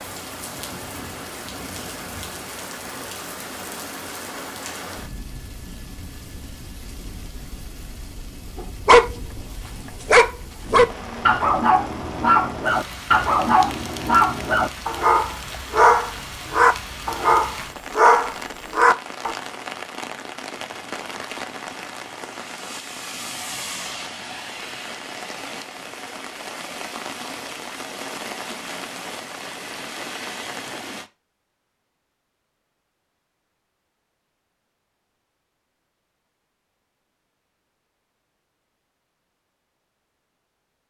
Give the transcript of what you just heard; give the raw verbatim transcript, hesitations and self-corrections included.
(no speech)